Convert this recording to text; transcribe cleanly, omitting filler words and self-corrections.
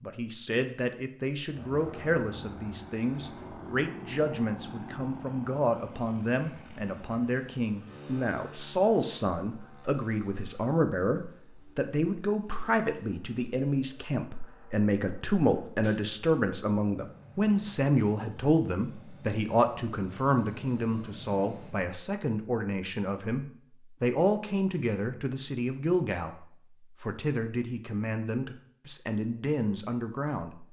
But he said that if they should grow careless of these things, great judgments would come from God upon them and upon their king. Now Saul's son agreed with his armor-bearer that they would go privately to the enemy's camp and make a tumult and a disturbance among them. When Samuel had told them that he ought to confirm the kingdom to Saul by a second ordination of him, they all came together to the city of Gilgal, for thither did he command them to and in dens underground.